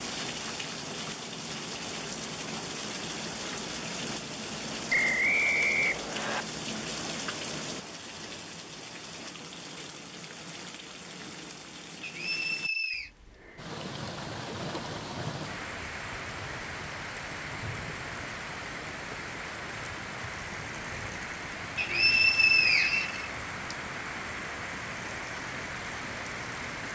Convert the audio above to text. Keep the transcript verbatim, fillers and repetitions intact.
(no speech)